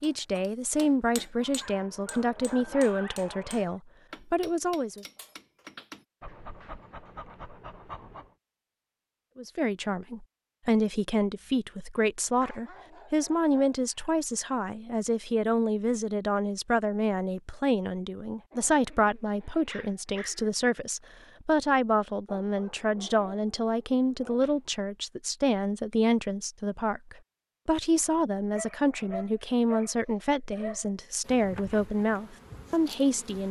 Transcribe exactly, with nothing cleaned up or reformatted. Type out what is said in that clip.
Each day, the same bright British damsel conducted me through and told her tale, but it was always with... It was very charming, and if he can defeat with great slaughter, his monument is twice as high as if he had only visited on his brother man a plain undoing. The sight brought my poacher instincts to the surface, but I bottled them and trudged on until I came to the little church that stands at the entrance to the park. But he saw them as a countryman who came on certain fete days and stared with open mouth, some hasty and